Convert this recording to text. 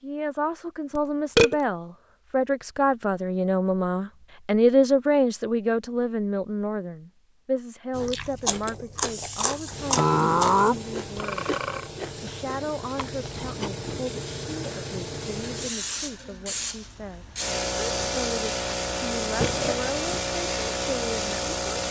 He has also consulted Mr. Bell, Frederick's godfather, you know, Mamma, and it is arranged that we go to live in Milton Northern." Mrs. Hale looked up in Margaret's face all the time she was speaking these words. The shadow on her countenance told that she at least believed in the truth of what she said. "So that he left the railway station till we had met before?"